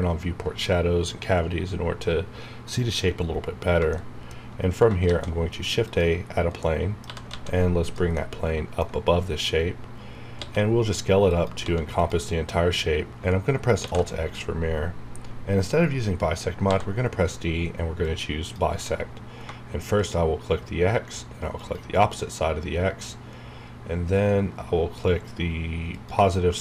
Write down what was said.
on viewport shadows and cavities in order to see the shape a little bit better. And from here I'm going to Shift A, add a plane, and let's bring that plane up above this shape, and we'll just scale it up to encompass the entire shape. And I'm going to press Alt X for mirror, and instead of using bisect mod, we're going to press D and we're going to choose bisect. And first I will click the X, and I will click the opposite side of the X, and then I will click the positive